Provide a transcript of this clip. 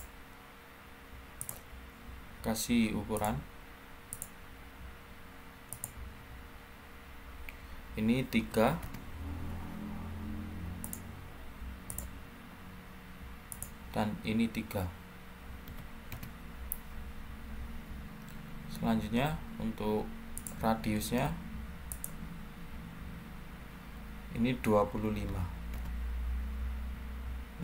kasih ukuran ini 3 dan ini 3. Selanjutnya untuk radiusnya ini 25.